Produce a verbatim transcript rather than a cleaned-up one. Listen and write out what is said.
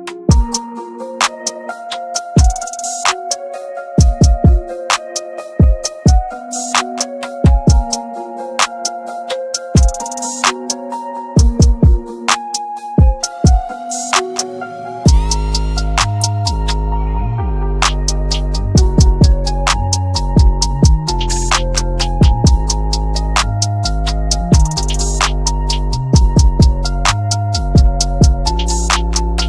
(no speech)